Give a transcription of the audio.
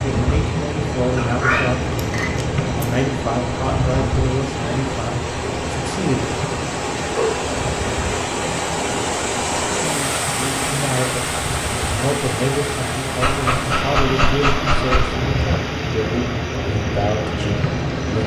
slowly up and up. 95, hot dry pools, 95, succeed. Molto meglio probably do it themselves.